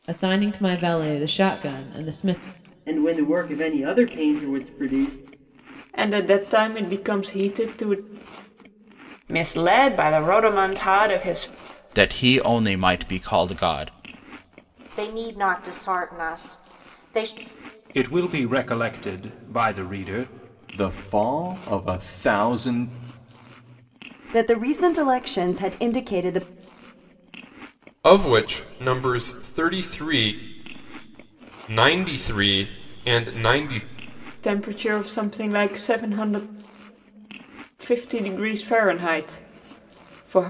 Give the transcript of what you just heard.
assigning to my valet the shotgun and the smith. And when the work of any other painter was produced. And at that time it becomes heated to... Misled by the rhodomontade of his... That he only might be called God. They need not dishearten us. It will be recollected by the reader. The fall of 1,000... That the recent elections had indicated the... Of which numbers 33, 93, and 90... Temperature of something like 750 degrees Fahrenheit. For